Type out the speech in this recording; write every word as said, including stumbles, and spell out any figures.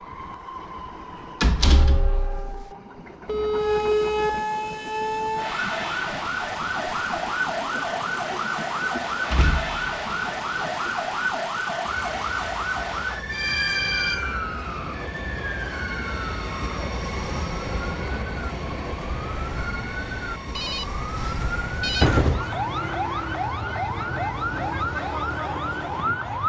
(no speech)